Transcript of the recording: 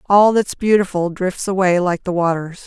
All that's beautiful drifts away like the waters.